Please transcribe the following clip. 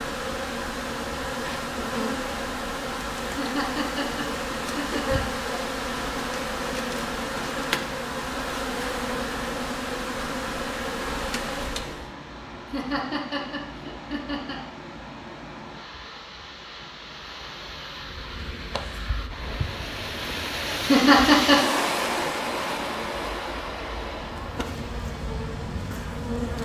(no speech)